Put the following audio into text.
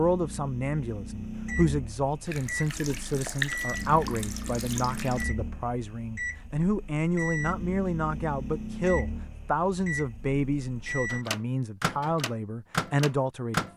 world of somnambulism, whose exalted and sensitive citizens are outraged by the knockouts of the prize ring, and who annually not merely knock out but kill thousands of babies and children by means of child labor and adulterated